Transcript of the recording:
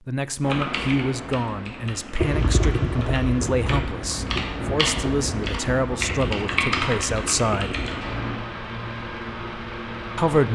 The next moment, he was gone, and his panic-stricken companions lay helpless, forced to listen to the terrible struggle which took place outside. Covered